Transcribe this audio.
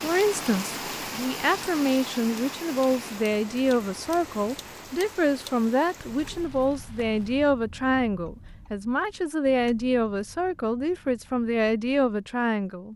For instance, the affirmation which involves the idea of a circle differs from that which involves the idea of a triangle, as much as the idea of a circle differs from the idea of a triangle.